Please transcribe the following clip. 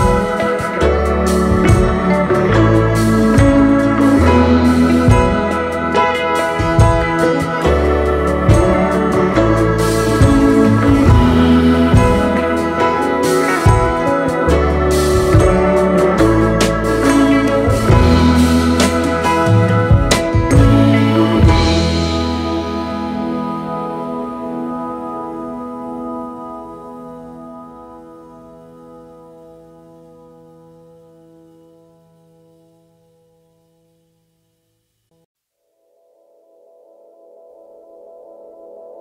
(no speech)